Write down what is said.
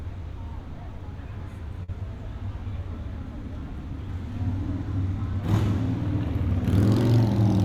(no speech)